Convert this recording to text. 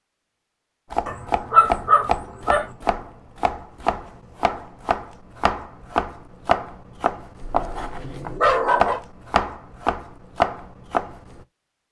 (no speech)